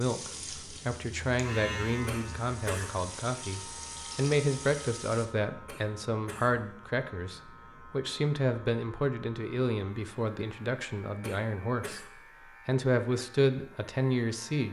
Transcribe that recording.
milk after trying that green juice compound called coffee, and made his breakfast out of that and some hard crackers, which seemed to have been imported into Ilium before the introduction of the iron horse, and to have withstood a 10 years' siege.